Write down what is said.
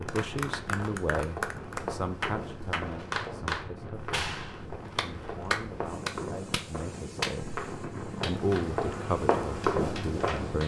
bushes in the way, some catch coconut, some kiss her face, and twine about the legs to make her stay, and all will be covered with food and bring.